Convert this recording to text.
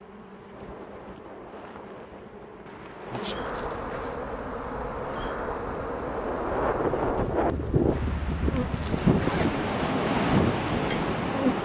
(no speech)